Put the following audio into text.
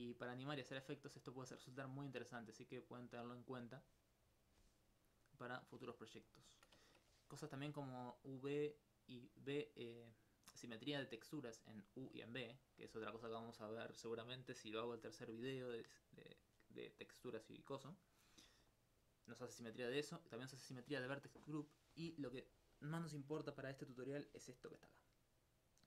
Y para animar y hacer efectos esto puede resultar muy interesante, así que pueden tenerlo en cuenta para futuros proyectos. Cosas también como V y B, simetría de texturas en U y en B, que es otra cosa que vamos a ver seguramente si lo hago el tercer video de texturas y coso. Nos hace simetría de eso, también nos hace simetría de vertex group, y lo que más nos importa para este tutorial es esto que está acá.